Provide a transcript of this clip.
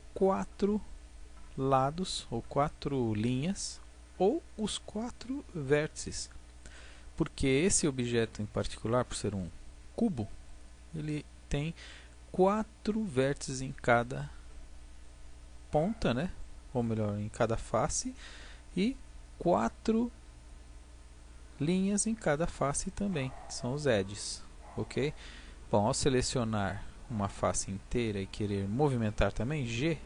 4 lados ou 4 linhas ou os 4 vértices, porque esse objeto em particular, por ser um cubo, ele tem 4 vértices em cada ponta, né? Ou melhor, em cada face, e 4 linhas em cada face também, são os edges, ok? Bom, ao selecionar uma face inteira e querer movimentar também, G